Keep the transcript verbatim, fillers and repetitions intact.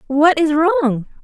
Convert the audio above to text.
What is wrong?